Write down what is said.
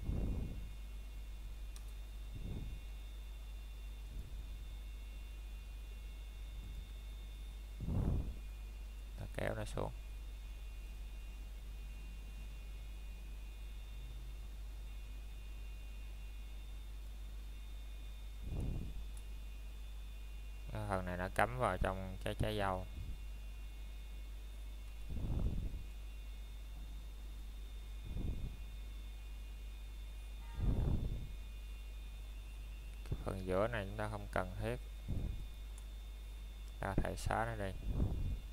ta kéo nó xuống. Phần này nó cắm vào trong cái trái dâu. Phần giữa này chúng ta không cần thiết, ta có thể xóa nó đi.